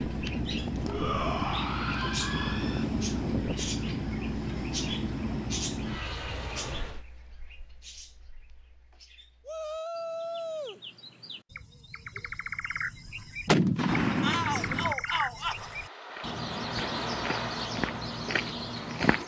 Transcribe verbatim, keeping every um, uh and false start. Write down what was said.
(no speech)